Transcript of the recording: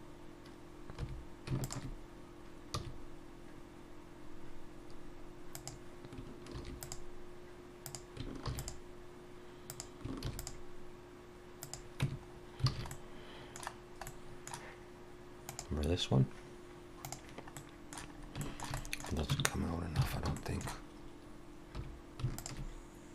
Remember this one? It doesn't come out enough, I don't think.